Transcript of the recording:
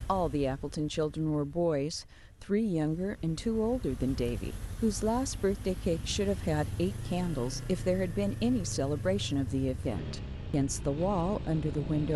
All the Appleton children were boys, 3 younger and 2 older than Davy, whose last birthday cake should have had 8 candles if there had been any celebration of the event. Against the wall, under the window,